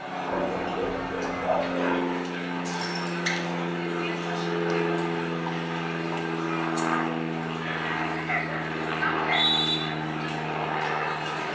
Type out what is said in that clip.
(no speech)